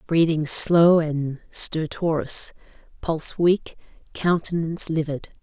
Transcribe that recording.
breathing slow and stertorous, pulse weak, countenance livid.